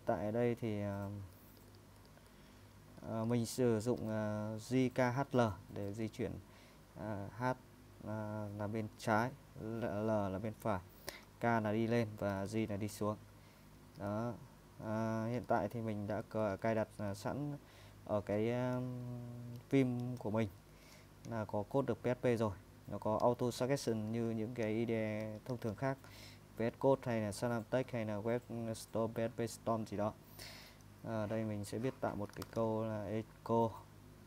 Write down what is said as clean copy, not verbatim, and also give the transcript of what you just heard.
Tại đây thì mình sử dụng JKHL để di chuyển H là bên trái, L là bên phải, K là đi lên và J là đi xuống. Đó. Hiện tại thì mình đã cài đặt sẵn ở cái phim của mình là có code được PHP rồi. Nó có auto suggestion như những cái IDE thông thường khác, VS Code hay là Synaptic hay là Web Storm, PHP Storm gì đó. Đây mình sẽ viết tạo một cái câu là echo